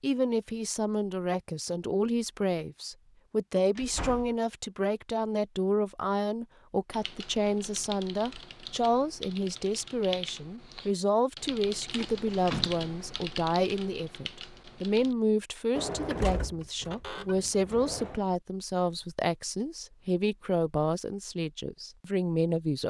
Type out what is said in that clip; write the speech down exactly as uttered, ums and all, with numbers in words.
Even if he summoned Arrakis and all his braves, would they be strong enough to break down that door of iron or cut the chains asunder? Charles, in his desperation, resolved to rescue the beloved ones or die in the effort. The men moved first to the blacksmith shop, where several supplied themselves with axes, heavy crowbars and sledges, covering men of his